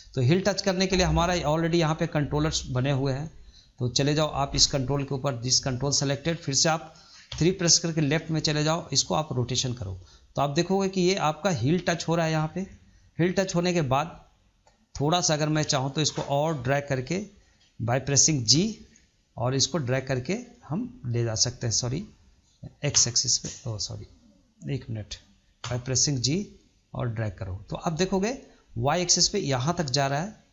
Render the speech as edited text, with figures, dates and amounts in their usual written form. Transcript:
तो हिल टच करने के लिए हमारा ऑलरेडी यहाँ पे कंट्रोलर्स बने हुए हैं, तो चले जाओ आप इस कंट्रोल के ऊपर, दिस कंट्रोल सेलेक्टेड, फिर से आप 3 प्रेस करके लेफ्ट में चले जाओ, इसको आप रोटेशन करो तो आप देखोगे कि ये आपका हिल टच हो रहा है। यहाँ पे हिल टच होने के बाद थोड़ा सा अगर मैं चाहूँ तो इसको और ड्रैग करके बाय प्रेसिंग G और इसको ड्रैग करके हम ले जा सकते हैं, सॉरी एक्स एक्सिस पे, sorry 1 minute, by pressing G और ड्रैग करो तो आप देखोगे वाई एक्सिस पे यहाँ तक जा रहा है,